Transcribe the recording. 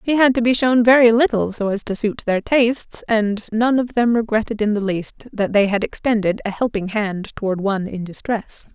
He had to be shown very little so as to suit their tastes, and none of them regretted in the least that they had extended a helping hand toward one in distress.